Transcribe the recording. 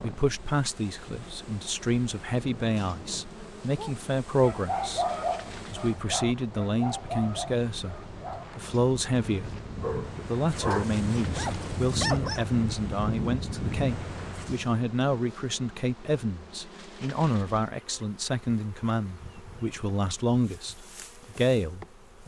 We pushed past these cliffs into streams of heavy bay ice, making fair progress. As we proceeded, the lanes became scarcer, the flows heavier, but the latter remained loose. Wilson, Evans and I went to the Cape, which I had now rechristened Cape Evans, in honour of our excellent second-in-command, which will last longest, Gale,